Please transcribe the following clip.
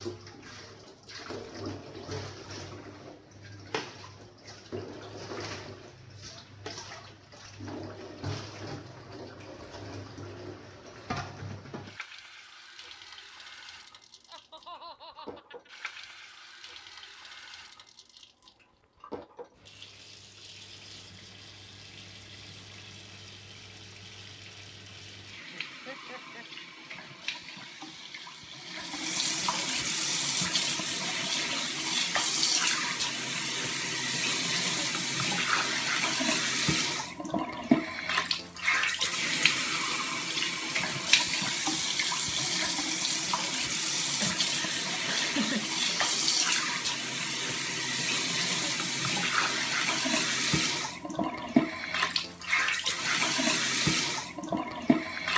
(no speech)